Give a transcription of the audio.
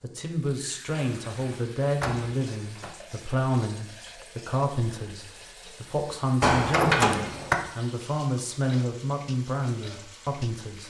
The timbers strain to hold the dead and the living, the ploughmen, the carpenters, the fox-hunting gentlemen, and the farmers smelling of mutton brandy, carpenters.